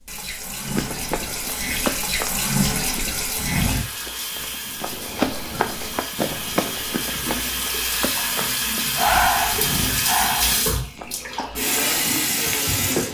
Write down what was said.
(no speech)